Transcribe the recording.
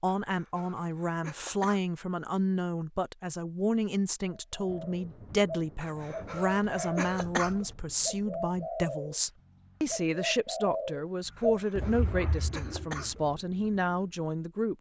On and on I ran, flying from an unknown, but, as a warning instinct told me, deadly peril, ran as a man runs pursued by devils. Casey, the ship's doctor, was quartered at no great distance from the spot, and he now joined the group.